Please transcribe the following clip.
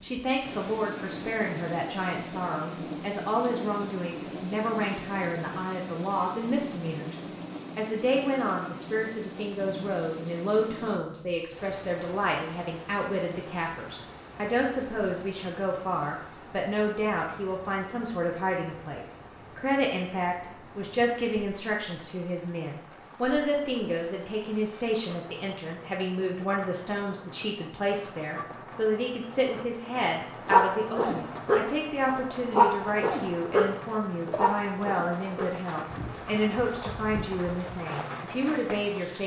She thanks the Lord for sparing her that giant sorrow, as all his wrongdoings never ranked higher in the eye of the law than misdemeanors. As the day went on, the spirits of the Fingoes rose, and in low tones they expressed their delight in having outwitted the Kaffirs. "I don't suppose we shall go far, but no doubt he will find some sort of hiding place." Kreta, in fact, was just giving instructions to his men. One of the Fingoes had taken his station at the entrance, having moved one of the stones the chief had placed there, so that he could sit with his head out of the opening. "I take the opportunity to write to you and inform you that I am well and in good health, and in hopes to find you in the same. If you would evade your fate